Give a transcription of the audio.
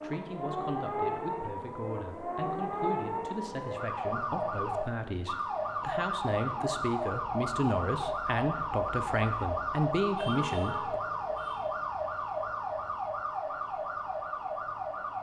treaty was conducted with perfect order and concluded to the satisfaction of both parties. The House named the Speaker, Mr. Norris, and Dr. Franklin, and being commissioned